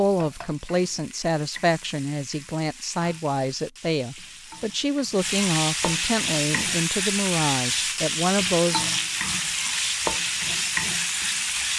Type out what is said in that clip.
full of complacent satisfaction as he glanced sidewise at Thea, but she was looking off intently into the mirage at one of those